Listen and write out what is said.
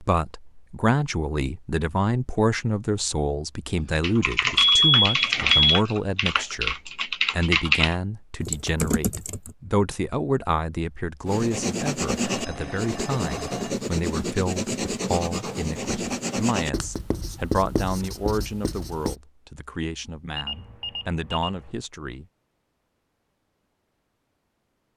But gradually the divine portion of their souls became diluted with too much of the mortal admixture, and they began to degenerate. Though to the outward eye they appeared glorious as ever at the very time when they were filled with all iniquity. Timaeus had brought down the origin of the world to the creation of man and the dawn of history